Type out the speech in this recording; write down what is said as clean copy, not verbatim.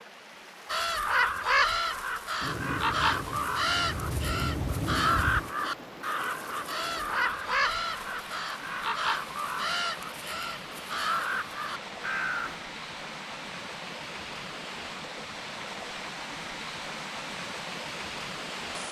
(no speech)